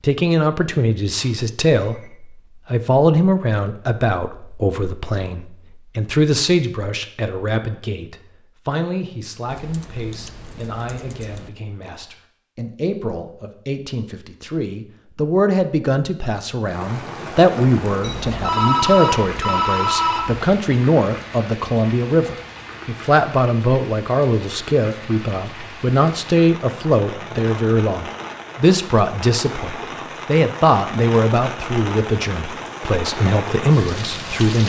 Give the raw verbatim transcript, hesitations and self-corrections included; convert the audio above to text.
Taking an opportunity to seize his tail, I followed him around, about, over the plain, and through the sagebrush at a rapid gait. Finally he slackened pace, and I again became master. In April of eighteen fifty-three, the word had begun to pass around that we were to have a new territory to embrace, the country north of the Columbia River. A flat-bottomed boat like our little skiff, we thought, would not stay afloat there very long. This brought disappointment. They had thought they were about through with the journey place and helped the immigrants through the